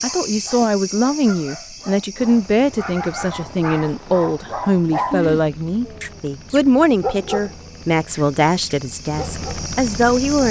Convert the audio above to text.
I thought you saw I was loving you, and that you couldn't bear to think of such a thing in an old, homely fellow like me. Good morning, Pitcher. Maxwell dashed at his desk, as though he were